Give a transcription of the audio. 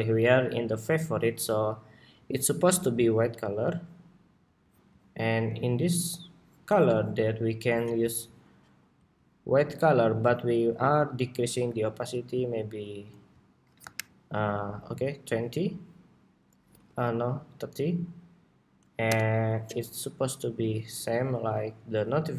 we are in the favorite, so it's supposed to be white color, and in this color that we can use white color, but we are decreasing the opacity, maybe okay, 20 no 30, and it's supposed to be same like the notification